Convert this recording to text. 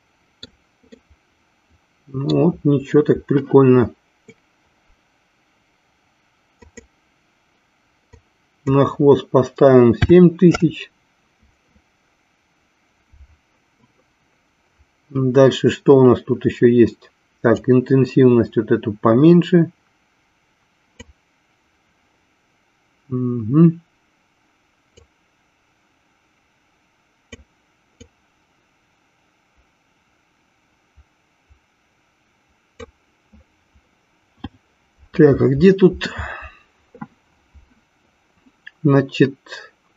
Вот, ничего, так прикольно. На хвост поставим 7000. Дальше что у нас тут еще есть? Так, интенсивность вот эту поменьше. Угу. Так, а где тут, значит,